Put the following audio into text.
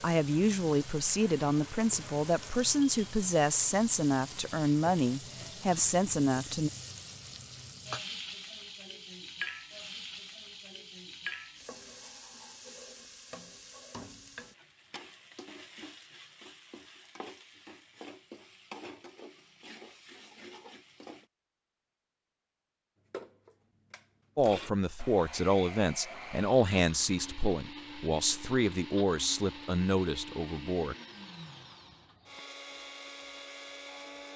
I have usually proceeded on the principle that persons who possess sense enough to earn money have sense enough to fall from the thwarts at all events, and all hands ceased pulling, whilst 3 of the oars slipped unnoticed overboard.